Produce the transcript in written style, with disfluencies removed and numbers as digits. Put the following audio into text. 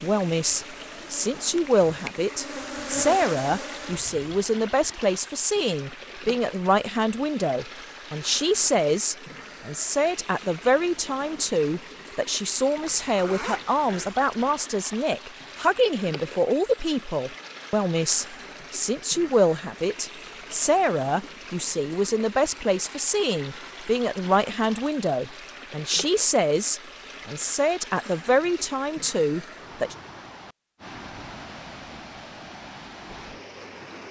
Well, miss, since you will have it, Sarah, you see, was in the best place for seeing, being at the right-hand window, and she says, and said at the very time too, that she saw Miss Hale with her arms about master's neck, hugging him before all the people. Well, miss, since you will have it, Sarah, you see, was in the best place for seeing, being at the right-hand window, and she says, and said at the very time too, that